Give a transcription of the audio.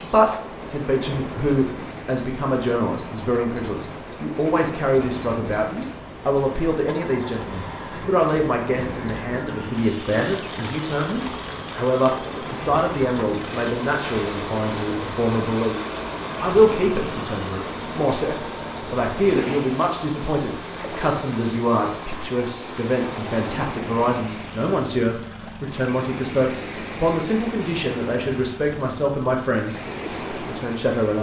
But, said Beecham, who has become a journalist, is very incredulous, you always carry this drug about you? I will appeal to any of these gentlemen. Could I leave my guests in the hands of a hideous bandit, as you term him? However, the sight of the emerald made them naturally inclined to a form of belief. I will keep it, returned Luke, Morcerf, but I fear that you will be much disappointed, accustomed as you are to picturesque events and fantastic horizons. No, monsieur, returned Monte Cristo, upon the simple condition that they should respect myself and my friends, returned Chateau Renaud.